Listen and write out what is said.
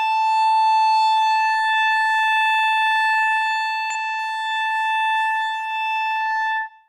(no speech)